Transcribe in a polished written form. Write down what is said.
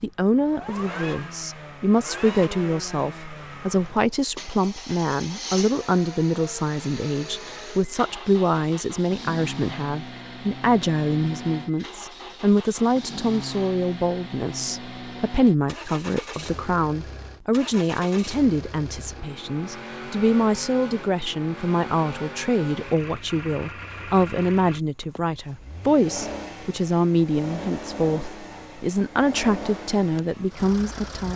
The owner of the voice, you must figure to yourself as a whitish, plump man, a little under the middle size and age, with such blue eyes as many Irishmen have, and agile in his movements, and with a slight tonsorial baldness. A penny might cover it of the crown. Originally I intended Anticipations to be my sole digression from my art or trade, or what you will, of an imaginative writer. Voice, which is our medium henceforth, is an unattractive tenor that becomes at times